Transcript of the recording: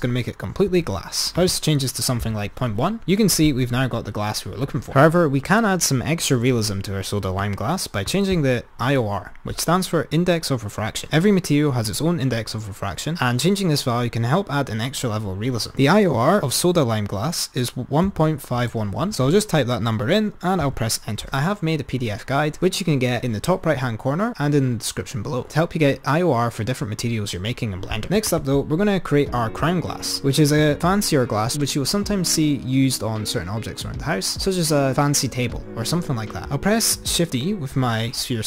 going to make it completely glass. Suppose change this to something like 0.1. You can see we've now got the glass we were looking for. However, we can add some extra realism to our soda lime glass by changing the IOR, which stands for index of refraction. Every material has its own index of refraction, and changing this value can help add an extra level of realism. The IOR of soda lime glass is 1.511, so I'll just type that number in and I'll press enter. I have made a PDF guide which you can get in the top right hand corner and in the description below to help you get IOR for different materials you're making in Blender. Next up though, we're going to create our crown glass, which is a fancier glass which you will sometimes see used on certain objects around the house, such as a fancy table or something like that. I'll press Shift E with my sphere